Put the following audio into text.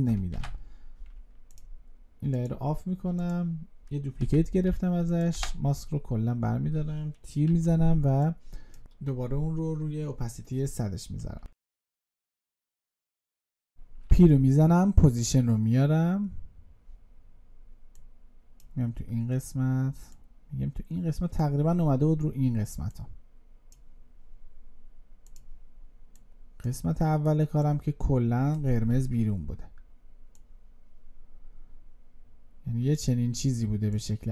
نمیدم. این لایر رو آف میکنم، یه دوپلیکیت گرفتم ازش، ماسک رو کلا برمیدارم، تیر میزنم و دوباره اون رو روی اوپاسیتی 100ش میذارم. پی رو میزنم، پوزیشن رو میارم، میام تو این قسمت، میگم تو این قسمت تقریبا اومده بود رو این قسمت ها. قسمت اول کارم که کلا قرمز بیرون بوده، یعنی یه چنین چیزی بوده به شکل